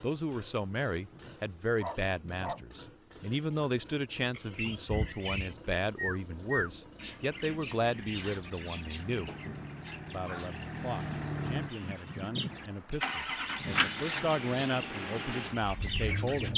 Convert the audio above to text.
Those who were so merry had very bad masters, and even though they stood a chance of being sold to one as bad or even worse, yet they were glad to be rid of the one they knew. About 11 o'clock, the champion had a gun and a pistol. As the first dog ran up and opened his mouth to take hold of it,